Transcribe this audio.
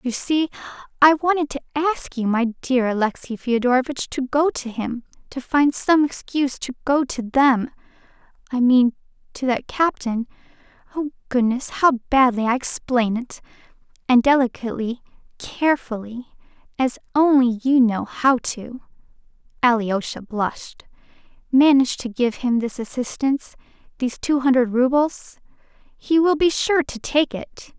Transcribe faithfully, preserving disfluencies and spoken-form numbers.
You see, I wanted to ask you, my dear Alexei Fyodorovitch, to go to him, to find some excuse to go to them. I mean, to that captain. Oh, goodness, how badly I explain it. And delicately, carefully, as only you know how to." Alyosha blushed. "Manage to give him this assistance, these two hundred rubles? He will be sure to take it."